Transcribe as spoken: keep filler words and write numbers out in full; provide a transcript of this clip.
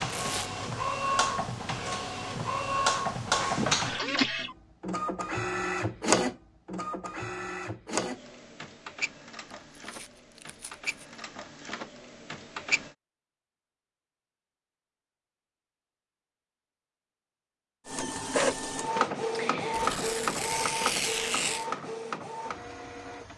(no speech)